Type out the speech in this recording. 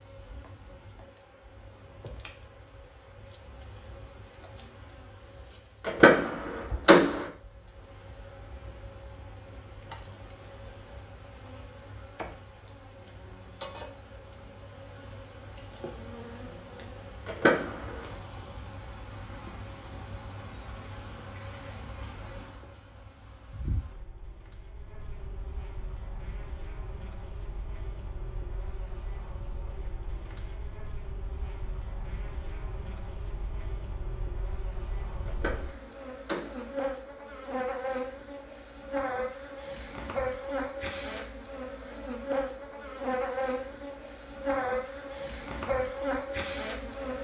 (no speech)